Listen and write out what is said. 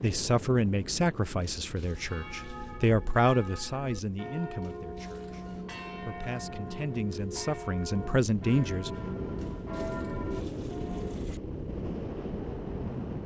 They suffer and make sacrifices for their church. They are proud of the size and the income of their church. Her past contendings and sufferings and present dangers